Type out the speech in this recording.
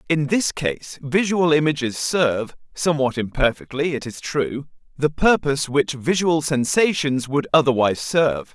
In this case, visual images serve, somewhat imperfectly it is true, the purpose which visual sensations would otherwise serve.